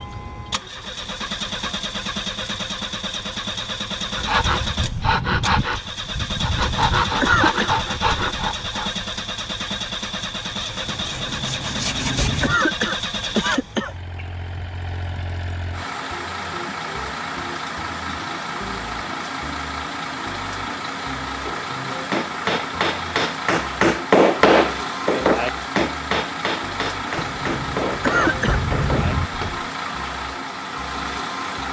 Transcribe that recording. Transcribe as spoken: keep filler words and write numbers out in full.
(no speech)